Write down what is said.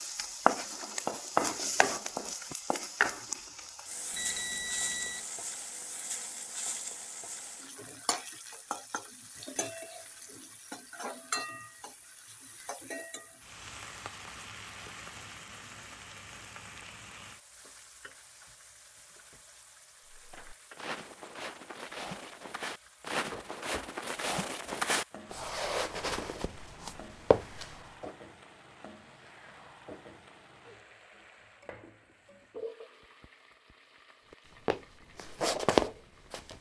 (no speech)